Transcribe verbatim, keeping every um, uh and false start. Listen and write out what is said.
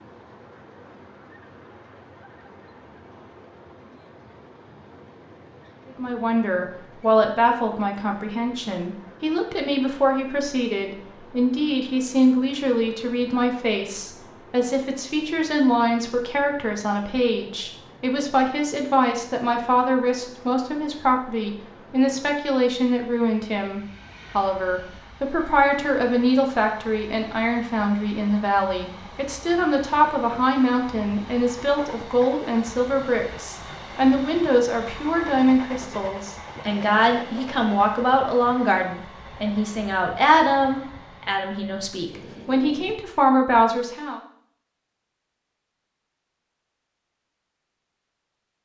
My wonder, while it baffled my comprehension. He looked at me before he proceeded. Indeed, he seemed leisurely to read my face, as if its features and lines were characters on a page. It was by his advice that my father risked most of his property in the speculation that ruined him. Oliver, the proprietor of a needle factory and iron foundry in the valley. It stood on the top of a high mountain and is built of gold and silver bricks, and the windows are pure diamond crystals. And God, he come walk about along garden, and he sing out, Adam, Adam he no speak. When he came to Farmer Bowser's house,